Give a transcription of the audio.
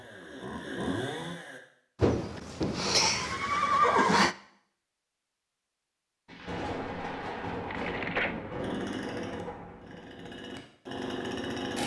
(no speech)